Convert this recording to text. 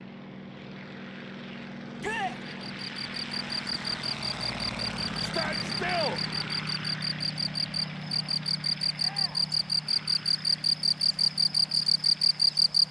Stand still!